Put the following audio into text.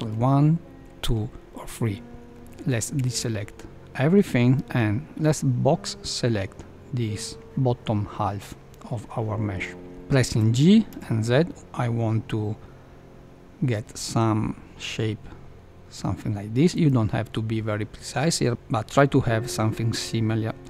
1, 2 or 3. Let's deselect everything and let's box select this bottom half of our mesh. Pressing G and Z, I want to get some shape, something like this. You don't have to be very precise here, but try to have something similar